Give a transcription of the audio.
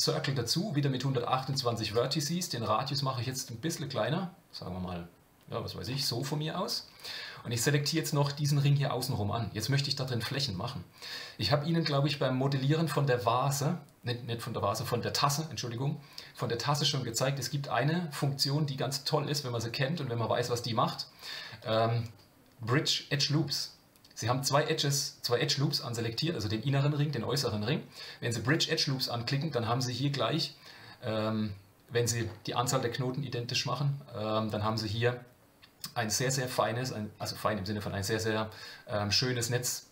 Circle dazu, wieder mit 128 Vertices. Den Radius mache ich jetzt ein bisschen kleiner, sagen wir mal, ja, was weiß ich, so von mir aus. Und ich selektiere jetzt noch diesen Ring hier außenrum an. Jetzt möchte ich da drin Flächen machen. Ich habe Ihnen, glaube ich, beim Modellieren von der Vase, nicht von der Vase, von der Tasse, Entschuldigung, von der Tasse schon gezeigt, es gibt eine Funktion, die ganz toll ist, wenn man sie kennt und wenn man weiß, was die macht. Bridge Edge Loops. Sie haben zwei Edge Loops anselektiert, also den inneren Ring, den äußeren Ring. Wenn Sie Bridge Edge Loops anklicken, dann haben Sie hier gleich, wenn Sie die Anzahl der Knoten identisch machen, dann haben Sie hier ein sehr, sehr feines, also fein im Sinne von ein sehr, sehr schönes Netz